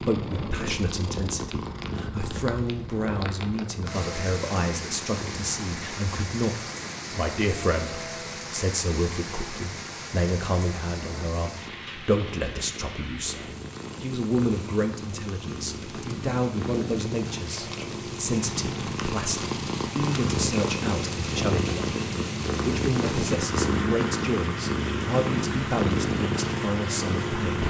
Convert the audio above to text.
spoke with passionate intensity, her frowning brows meeting above a pair of eyes that struggled to see and could not. "My dear friend," said Sir Wilfrid quickly, laying a calming hand on her arm, "don't let this trouble you, sir." She was a woman of great intelligence, endowed with one of those natures, sensitive, plastic, eager to search out and to challenge life, which being the possessors of great joys, hardly to be balanced against the final sum of pain.